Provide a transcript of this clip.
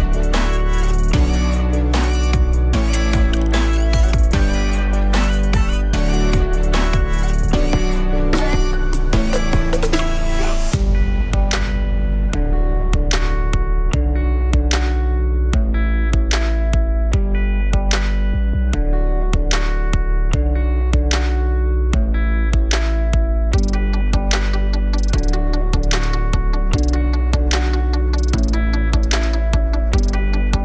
(no speech)